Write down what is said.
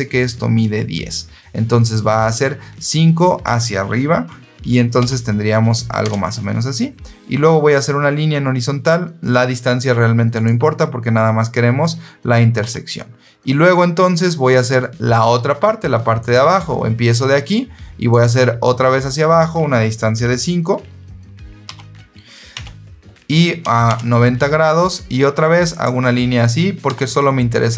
que esto mide 10. Entonces va a ser 5 hacia arriba y entonces tendríamos algo más o menos así. Y luego voy a hacer una línea en horizontal. La distancia realmente no importa porque nada más queremos la intersección. Y luego entonces voy a hacer la otra parte, la parte de abajo. Empiezo de aquí y voy a hacer otra vez hacia abajo una distancia de 5. Y a 90 grados y otra vez hago una línea así porque solo me interesa